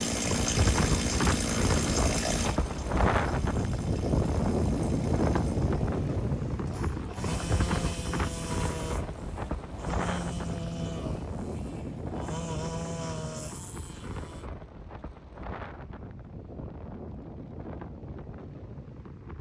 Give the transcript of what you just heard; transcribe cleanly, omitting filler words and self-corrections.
(no speech)